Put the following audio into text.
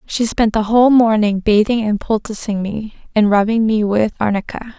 She spent the whole morning bathing and poulticing me and rubbing me with arnica.